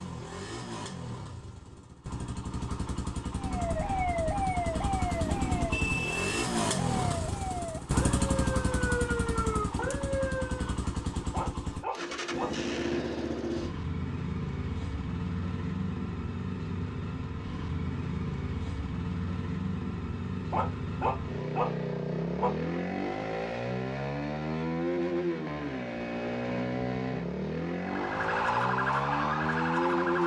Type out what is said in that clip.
(no speech)